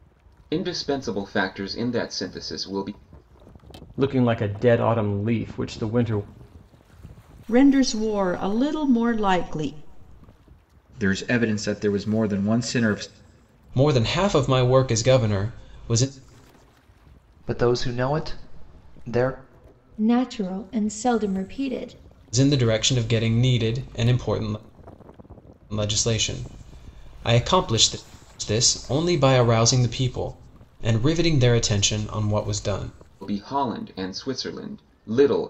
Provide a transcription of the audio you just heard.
Indispensable factors in that synthesis will be looking like a dead autumn leaf which the winter renders war a little more likely. There's evidence that there was more than one center of... More than half of my work as governor was in... But those who know it, they're... natural and seldom repeated. ...is in the direction of getting needed and important legislation. I accomplished this only by arousing the people and riveting their attention on what was done. ...will be Holland and Switzerland, little